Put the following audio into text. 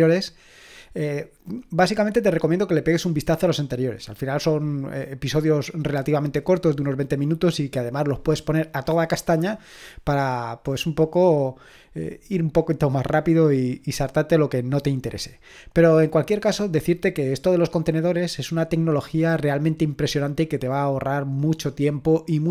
anteriores. Básicamente te recomiendo que le pegues un vistazo a los anteriores. Al final son episodios relativamente cortos de unos 20 minutos y que además los puedes poner a toda castaña para pues un poco ir un poquito más rápido y saltarte lo que no te interese. Pero en cualquier caso decirte que esto de los contenedores es una tecnología realmente impresionante y que te va a ahorrar mucho tiempo y